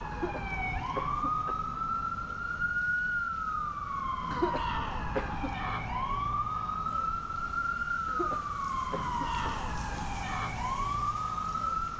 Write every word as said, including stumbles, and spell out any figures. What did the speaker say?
(no speech)